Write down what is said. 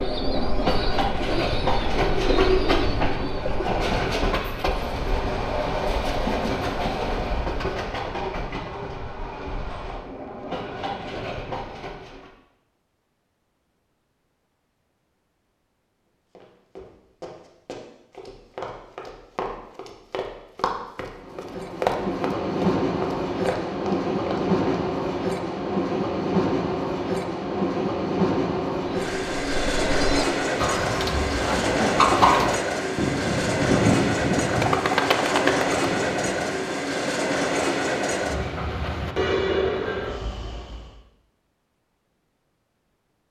(no speech)